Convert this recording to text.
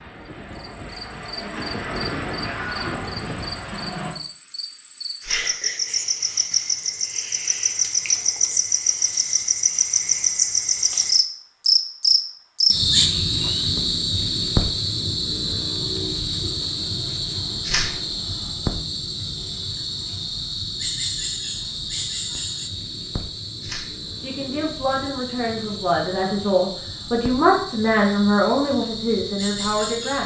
You can give blood in return for blood, that is all. But you must demand from her only what it is in her power to grant.